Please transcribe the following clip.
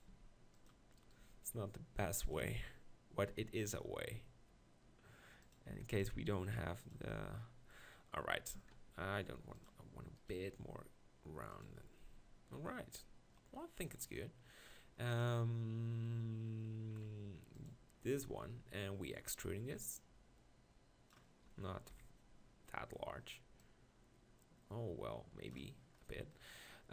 It's not the best way, but it is a way. And in case we don't have the... Alright, I want a bit more round. Alright, well, I think it's good. This one, and we extruding this. Not that large. Oh well, maybe a bit.